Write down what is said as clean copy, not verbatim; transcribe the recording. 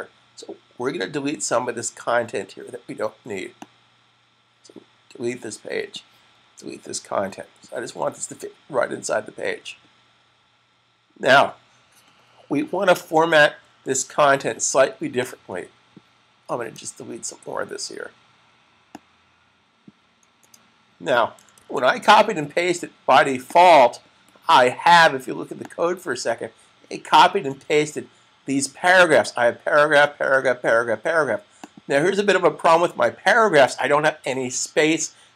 So we're going to delete some of this content here that we don't need. So delete this page, delete this content. So I just want this to fit right inside the page. Now, we want to format this content slightly differently. I'm going to just delete some more of this here. Now, when I copied and pasted, by default, I have, if you look at the code for a second, it copied and pasted these paragraphs. I have paragraph, paragraph, paragraph, paragraph. Now, here's a bit of a problem with my paragraphs. I don't have any space